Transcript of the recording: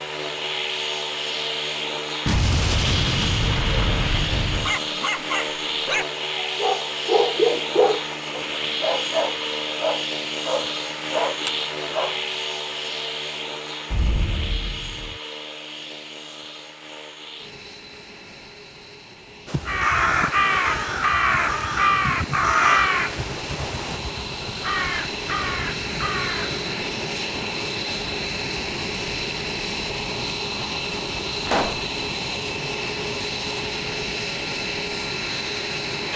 (no speech)